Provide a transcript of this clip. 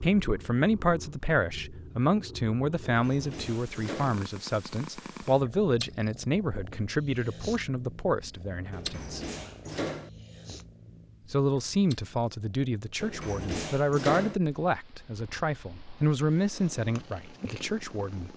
came to it from many parts of the parish, amongst whom were the families of 2 or 3 farmers of substance, while the village and its neighborhood contributed a portion of the poorest of their inhabitants. So little seemed to fall to the duty of the churchwarden that I regarded the neglect as a trifle, and was remiss in setting it right. The churchwarden